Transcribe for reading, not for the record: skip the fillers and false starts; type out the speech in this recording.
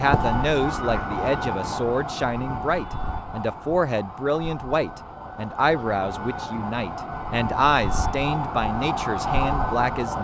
hath a nose like the edge of a sword shining bright, and a forehead brilliant white, and eyebrows which unite, and eyes stained by nature's hand black as